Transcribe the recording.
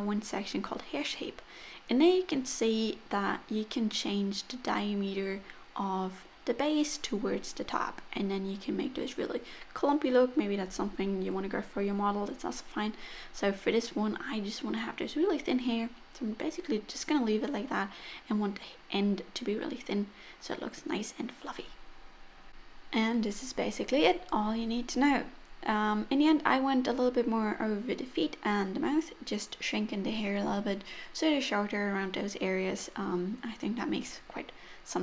one section called hair shape, and there you can see that you can change the diameter of the base towards the top, and then you can make those really clumpy look. Maybe that's something you want to go for your model, that's also fine. So for this one, I just want to have this really thin hair, so I'm basically just going to leave it like that and want the end to be really thin so it looks nice and fluffy. And this is basically it, all you need to know. In the end, I went a little bit more over the feet and the mouth, just shrinking the hair a little bit so they're shorter around those areas. I think that makes quite